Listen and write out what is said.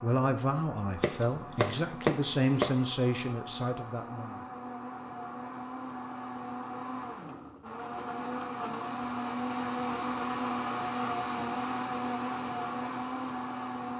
Well, I vow I felt exactly the same sensation at sight of that man.